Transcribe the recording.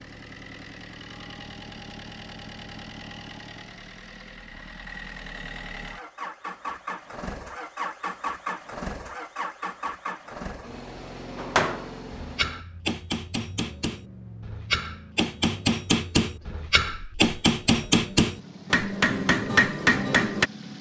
(no speech)